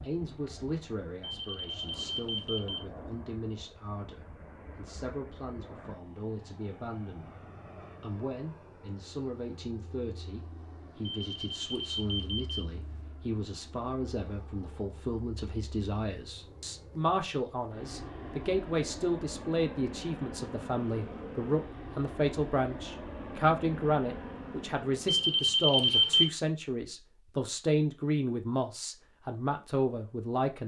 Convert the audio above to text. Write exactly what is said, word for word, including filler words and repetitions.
Ainsworth's literary aspirations still burned with undiminished ardour, and several plans were formed only to be abandoned. And when, in the summer of eighteen thirty, he visited Switzerland and Italy, he was as far as ever from the fulfilment of his desires. Martial honours, the gateway still displayed the achievements of the family, the Rook and the Fatal Branch, carved in granite, which had resisted the storms of two centuries, though stained green with moss and mapped over with lichen.